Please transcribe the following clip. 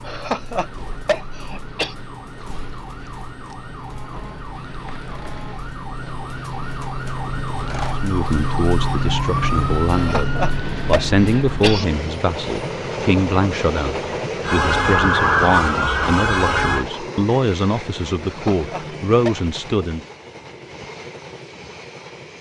Movement towards the destruction of Orlando by sending before him his vassal, King Blanchardin, with his presents of wines and other luxuries. Lawyers and officers of the court rose and stood and